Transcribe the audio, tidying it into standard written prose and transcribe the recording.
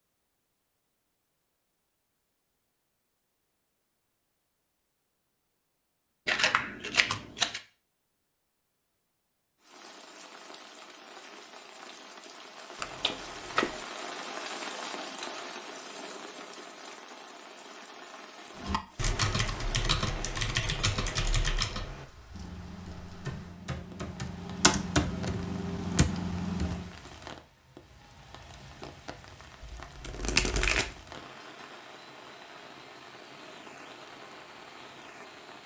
(no speech)